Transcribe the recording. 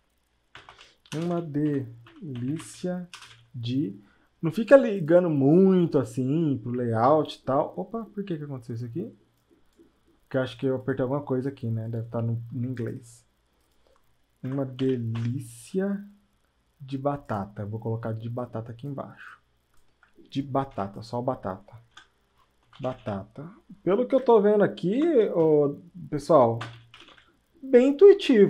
Uma delícia de... Não fica ligando muito assim pro layout e tal. Opa, por que aconteceu isso aqui? Porque eu acho que eu apertei alguma coisa aqui, né? Deve estar no inglês. Uma delícia de batata. Eu vou colocar de batata aqui embaixo. De batata, só batata. Batata. Pelo que eu tô vendo aqui, pessoal, bem intuitivo.